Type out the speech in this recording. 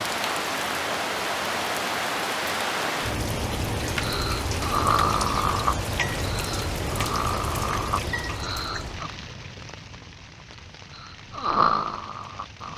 (no speech)